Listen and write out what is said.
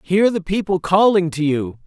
Hear the people calling to you.